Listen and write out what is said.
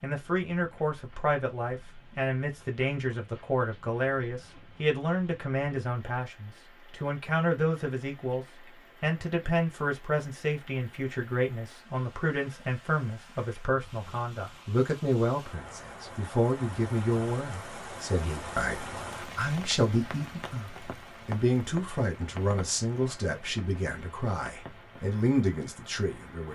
In the free intercourse of private life, and amidst the dangers of the court of Galerius, he had learned to command his own passions, to encounter those of his equals, and to depend for his present safety and future greatness on the prudence and firmness of his personal conduct. "Look at me well, princess, before you give me your word," said he. I shall be eaten up." And being too frightened to run a single step, she began to cry, and leaned against the tree, where